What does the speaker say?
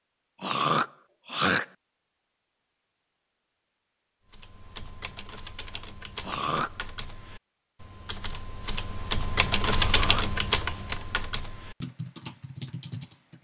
(no speech)